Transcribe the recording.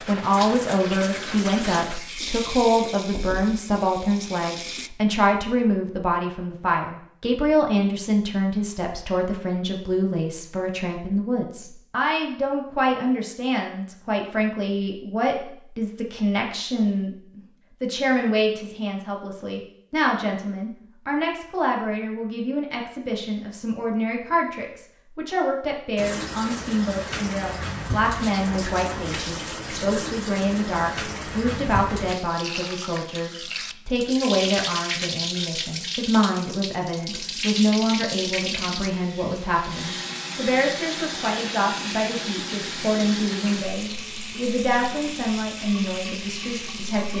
When all was over he went up, took hold of the burned subaltern's leg, and tried to remove the body from the fire. Gabriel Andersen turned his steps toward the fringe of blue lace for a tramp in the woods. I don't quite understand, quite frankly, what is the connection? The chairman waved his hands helplessly. Now, gentlemen, our next collaborator will give you an exhibition of some ordinary card tricks, which are worked at fairs, on steamboats, and railways. Black men with white faces, ghostly gray in the dark, moved about the dead bodies of the soldiers, taking away their arms and ammunition. His mind, it was evident, was no longer able to comprehend what was happening. The barristers were quite exhausted by the heat which poured into the room bay. With the dazzling sunlight and the noise of the street, Detective